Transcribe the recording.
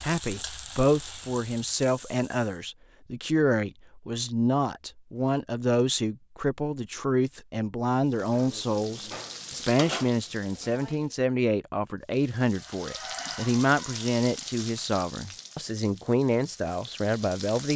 happy both for himself and others. The curate was not one of those who cripple the truth and blind their own souls. The Spanish minister in 1778 offered $800 for it, that he might present it to his sovereign. The house is in Queen Anne style, surrounded by a velvety